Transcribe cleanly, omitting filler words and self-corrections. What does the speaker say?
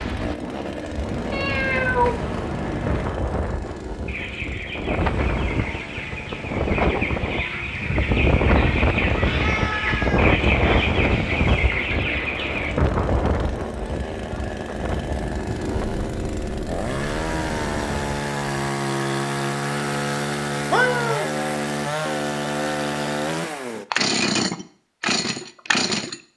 (no speech)